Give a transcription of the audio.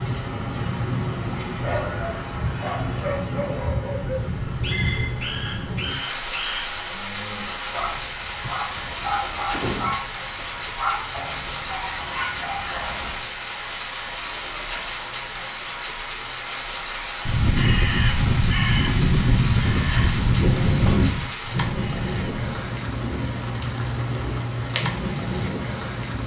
(no speech)